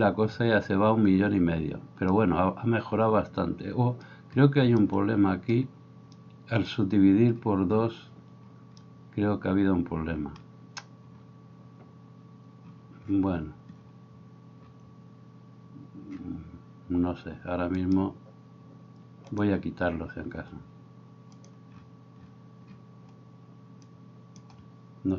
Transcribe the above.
la cosa ya se va a 1,5 millones. Pero bueno, ha mejorado bastante. Creo que hay un problema aquí. Al subdividir por 2, creo que ha habido un problema. Bueno, no sé, ahora mismo voy a quitarlo si acaso.